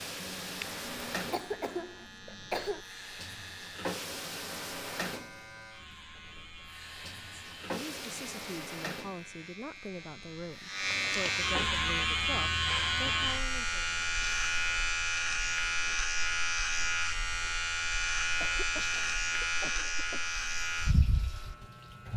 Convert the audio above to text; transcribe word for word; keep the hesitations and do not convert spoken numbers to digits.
These vicissitudes in their policy did not bring about their ruin, for the death of Louis the twelfth, their power and importance.